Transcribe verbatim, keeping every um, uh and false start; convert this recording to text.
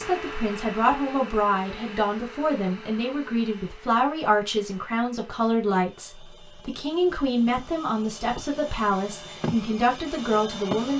that the prince had brought home a bride had gone before them, and they were greeted with flowery arches and crowns of coloured lights. The king and queen met them on the steps of the palace, and conducted the girl to the woman